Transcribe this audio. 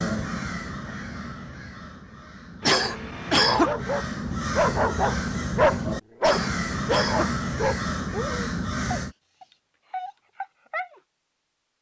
(no speech)